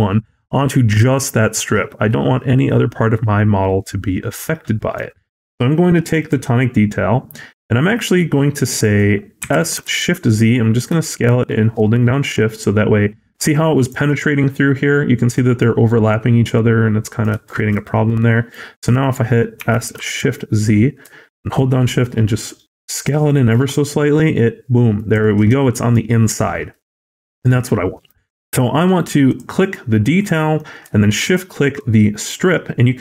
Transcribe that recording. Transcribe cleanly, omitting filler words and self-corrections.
one onto just that strip. I don't want any other part of my model to be affected by it. So I'm going to take the tonic detail, and I'm actually going to say S Shift Z. I'm just going to scale it in holding down Shift, so that way, see how it was penetrating through here? You can see that they're overlapping each other, and it's kind of creating a problem there. So now if I hit S Shift Z and hold down Shift and just scale it in ever so slightly, boom, there we go. It's on the inside, and that's what I want. So I want to click the detail and then shift click the strip, and you